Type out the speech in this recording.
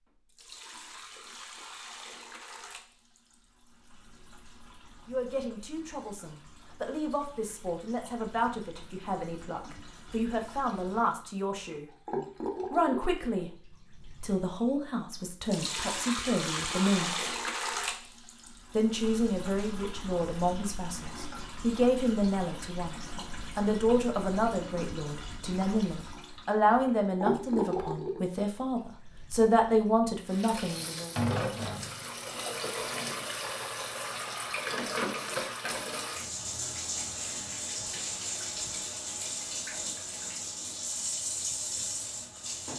You are getting too troublesome, but leave off this sport and let's have a bout of it if you have any pluck, for you have found the last to your shoe. Run quickly, till the whole house was turned topsy-turvy with the moon. Then choosing a very rich lord among his vassals, he gave him Nennella to wife, and the daughter of another great lord to Nennilla, allowing them enough to live upon with their father, so that they wanted for nothing in the world.